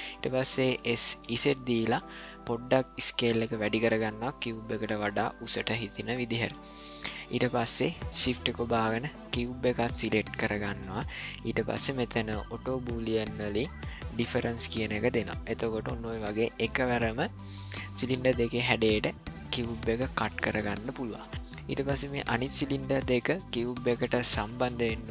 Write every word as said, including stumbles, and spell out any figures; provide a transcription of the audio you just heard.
ඊට පස්සේ S Z දීලා පොඩ්ඩක් ස්කේල් එක වැඩි කරගන්නවා cube එකට වඩා උසට හිතින විදිහට. ඊට පස්සේ shift එක ඔබාගෙන cube එකත් select කරගන්නවා. ඊට පස්සේ මෙතන auto boolean වලින් difference කියන එක දෙනවා. එතකොට ඔන්න ඔය වගේ එකවරම සිලින්ඩර් දෙකේ හැඩයට cube එක cut කරගන්න පුළුවන්. ඊට පස්සේ මේ අනිත් සිලින්ඩර් දෙක cube එකට සම්බන්ධ වෙන්න